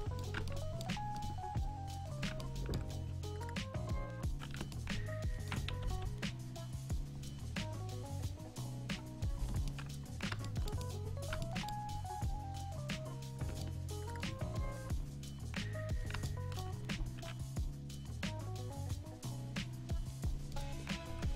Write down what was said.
(no speech)